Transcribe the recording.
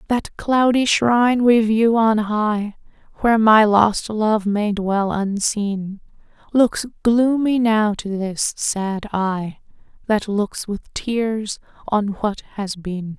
that cloudy shrine we view on high, where my lost love may dwell unseen, looks gloomy now to this sad eye, that looks with tears on what has been.